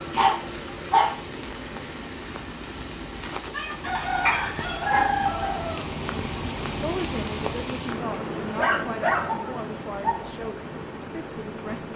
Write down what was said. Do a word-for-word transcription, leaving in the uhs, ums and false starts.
Don't worry, Tammy, the good-looking dog did not quite appear before I could show it. You're pretty, Frankie.